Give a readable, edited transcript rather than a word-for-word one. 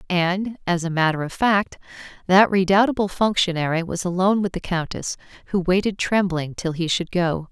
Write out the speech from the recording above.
And, as a matter of fact, that redoubtable functionary was alone with the Countess, who waited trembling till he should go.